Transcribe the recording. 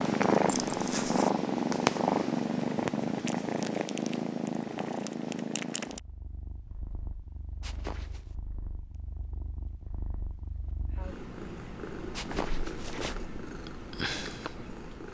(no speech)